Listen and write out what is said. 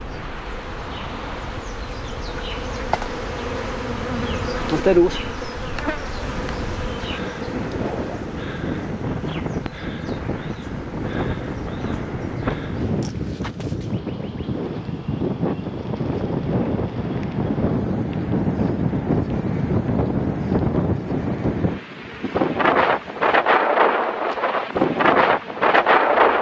Torterus.